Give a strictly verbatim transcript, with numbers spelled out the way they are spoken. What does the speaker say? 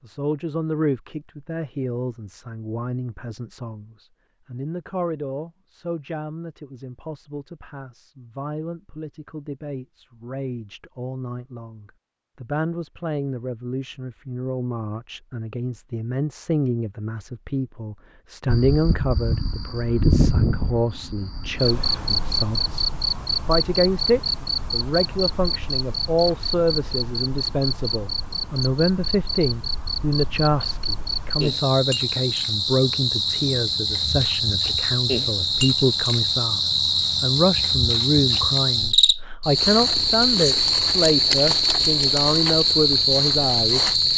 The soldiers on the roof kicked with their heels and sang whining peasant songs, and in the corridor, so jammed that it was impossible to pass, violent political debates raged all night long. The band was playing the Revolutionary Funeral March, and against the immense singing of the mass of people standing uncovered, the paraders sang hoarsely, choked with sobs. To fight against it, the regular functioning of all services is indispensable. On November fifteenth, Lunacharsky, Commissar of Education, broke into tears at the session of the Council of People's Commissars and rushed from the room crying, "I cannot stand it," Slater, seeing his army melt away before his eyes,